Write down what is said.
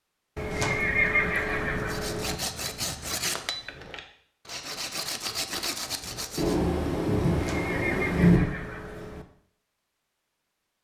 (no speech)